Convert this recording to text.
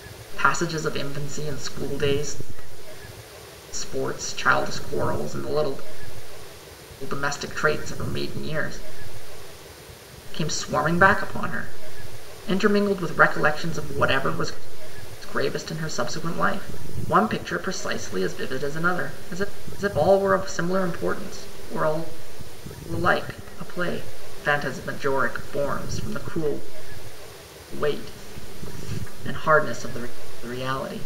passages of infancy and school days, sports, childish quarrels, and the little domestic traits of her maiden years came swarming back upon her, intermingled with recollections of whatever was gravest in her subsequent life, one picture precisely as vivid as another, as if all were of similar importance, or all alike, a play, phantasmagoric forms from the cruel weight and hardness of the reality.